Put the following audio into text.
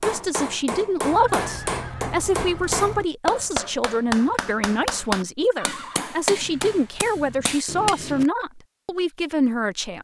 Just as if she didn't love us. As if we were somebody else's children and not very nice ones either. As if she didn't care whether she saw us or not. We've given her a chance.